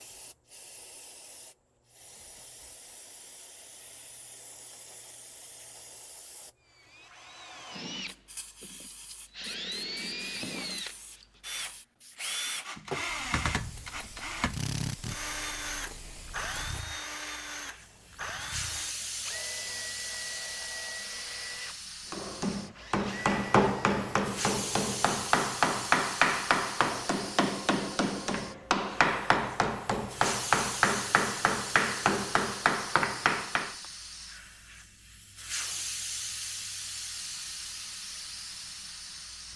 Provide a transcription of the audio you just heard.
(no speech)